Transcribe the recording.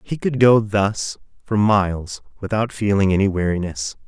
He could go thus for miles without feeling any weariness.